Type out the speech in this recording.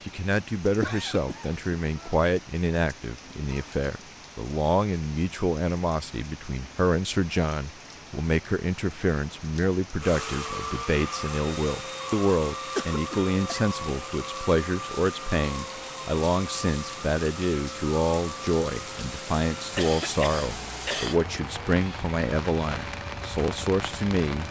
She cannot do better herself than to remain quiet and inactive in the affair. The long and mutual animosity between her and Sir John will make her interference merely productive of debates and ill will. The world, and equally insensible to its pleasures or its pains, I long since bade adieu to all joy and defiance to all sorrow, but what should spring from my Evelina, sole source to me